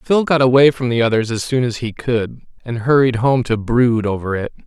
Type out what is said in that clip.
Phil got away from the others as soon as he could and hurried home to brood over it.